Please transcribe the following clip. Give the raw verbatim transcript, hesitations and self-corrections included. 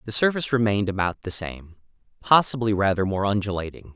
the surface remained about the same, possibly rather more undulating.